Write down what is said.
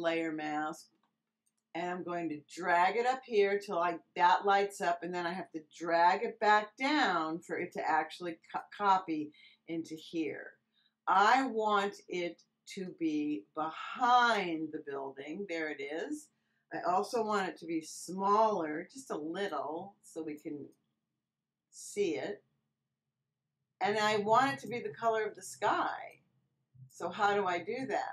layer mask. And I'm going to drag it up here till that lights up, and then I have to drag it back down for it to actually copy into here. I want it to be behind the building. There it is. I also want it to be smaller, just a little, so we can see it. And I want it to be the color of the sky. So how do I do that?